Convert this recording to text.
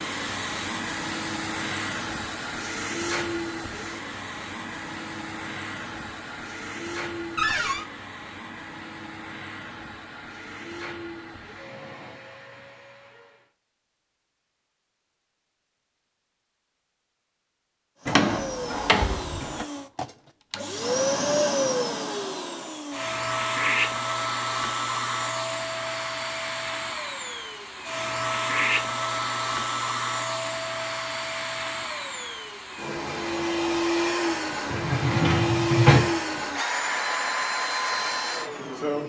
So